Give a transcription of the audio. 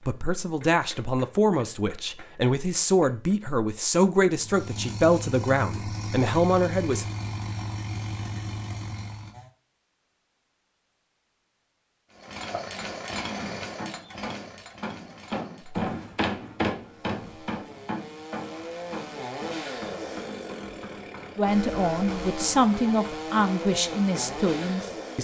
But Perceval dashed upon the foremost witch, and with his sword beat her with so great a stroke that she fell to the ground, and the helm on her head was went on with something of anguish in his tones.